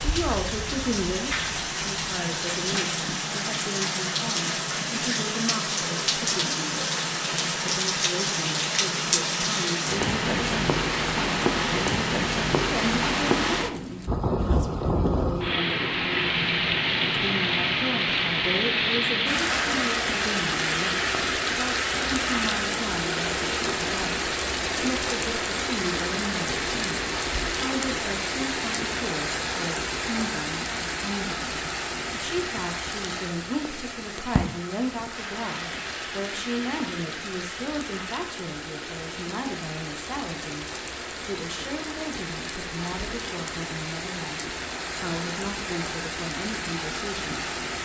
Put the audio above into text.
Io sotto di me, cioè per me, infatti non ci sono, e ti dico, ma che così? Perché non ci sono, perché anzi, dipende, dipende, dipende. E se dovessi mettere male, quanto male guarda, metto perché finita la metto. Algo faccio posto, invento. Și faci când nu știu că fai, când le gato grave. Și imagine que you're still infatuated with her, she might have been salad. It was surely a duty to come out of the forefront in another life. I would have not ventured upon any conversation.